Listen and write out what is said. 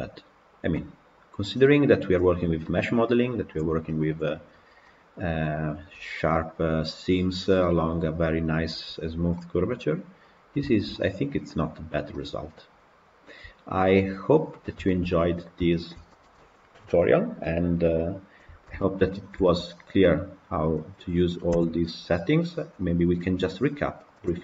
But I mean, considering that we are working with mesh modeling, that we are working with sharp seams along a very nice smooth curvature, I think it's not a bad result. I hope that you enjoyed this tutorial, and I hope that it was clear how to use all these settings. Maybe we can just recap